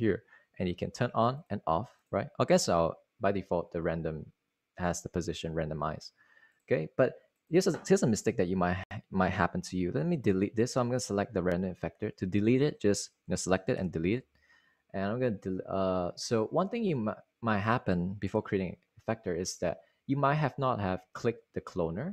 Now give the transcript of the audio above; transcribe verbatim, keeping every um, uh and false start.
here, and you can turn on and off, right? I guess I'll, by default, the random has the position randomized. Okay, but here's a, here's a mistake that you might might happen to you. Let me delete this. So I'm going to select the random effector. To delete it, just you know, select it and delete it. And I'm going to, uh, so one thing you might, might happen before creating an effector is that you might have not have clicked the cloner.